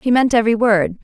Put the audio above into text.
He meant every word.